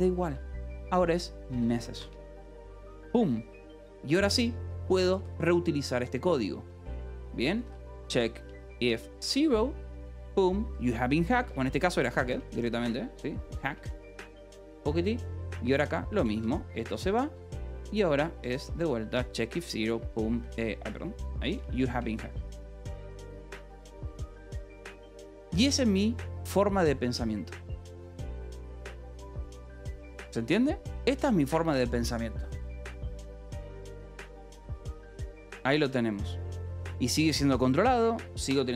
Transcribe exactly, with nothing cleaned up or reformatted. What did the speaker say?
Da igual. Ahora es necessary. ¡Pum! Y ahora sí, puedo reutilizar este código. Bien. Check if zero. ¡Pum! You have been hacked. Bueno, en este caso era hacked directamente. ¿Sí? Hack. Pockety. Y ahora acá lo mismo. Esto se va. Y ahora es de vuelta check if zero. ¡Pum! Eh, ah, perdón. Ahí. You have been hacked. Y esa es mi forma de pensamiento. ¿Se entiende? Esta es mi forma de pensamiento. Ahí lo tenemos. Y sigue siendo controlado. Sigo teniendo